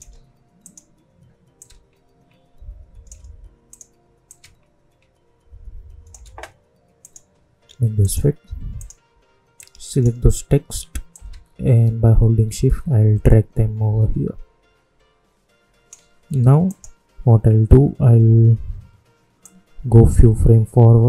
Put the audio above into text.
in this fit, select those text, and by holding shift I'll drag them over here. Now what I'll do, I'll go few frames forward